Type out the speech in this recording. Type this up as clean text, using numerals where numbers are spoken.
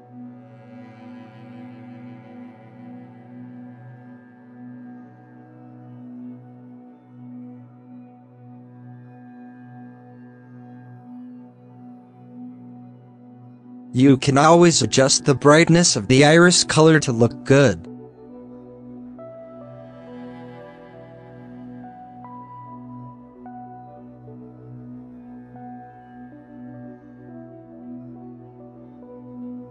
You can always adjust the brightness of the iris color to look good.